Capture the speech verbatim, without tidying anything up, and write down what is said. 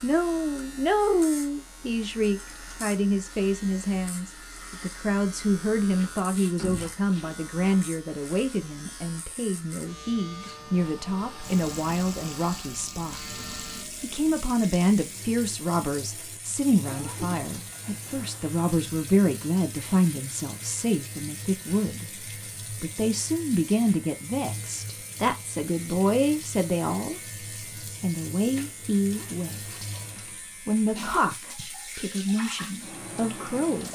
No, no, he shrieked, hiding his face in his hands. But the crowds who heard him thought he was overcome by the grandeur that awaited him and paid no heed. Near the top, in a wild and rocky spot, he came upon a band of fierce robbers sitting round a fire. At first the robbers were very glad to find themselves safe in the thick wood, but they soon began to get vexed. "That's a good boy," said they all, and away he went. When the cock took a notion of crows,